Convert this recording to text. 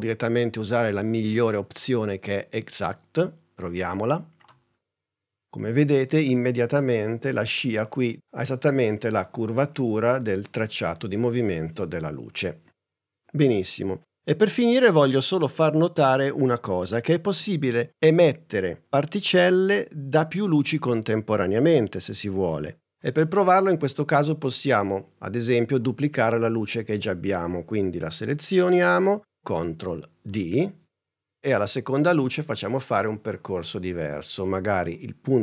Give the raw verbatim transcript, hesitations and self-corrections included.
direttamente usare la migliore opzione che è Exact. Proviamola. Come vedete, immediatamente la scia qui ha esattamente la curvatura del tracciato di movimento della luce. Benissimo. E per finire voglio solo far notare una cosa, che è possibile emettere particelle da più luci contemporaneamente, se si vuole. E per provarlo in questo caso possiamo, ad esempio, duplicare la luce che già abbiamo. Quindi la selezioniamo, control D, e alla seconda luce facciamo fare un percorso diverso. Magari il punto